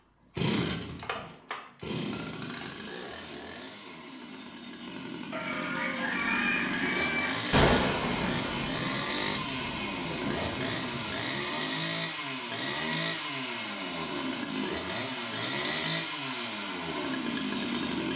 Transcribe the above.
(no speech)